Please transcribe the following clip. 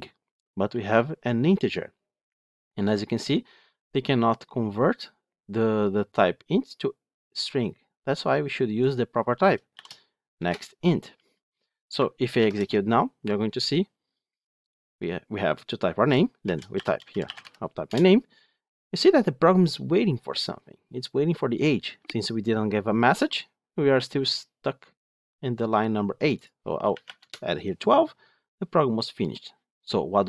but we have an integer. And as you can see, they cannot convert the type int to string. That's why we should use the proper type, next int. So if I execute now, you're going to see we have to type our name, then we type here, I'll type my name. You see that the program is waiting for something. It's waiting for the age. Since we didn't give a message, we are still stuck in the line number 8. So I'll add here 12. The program was finished. So what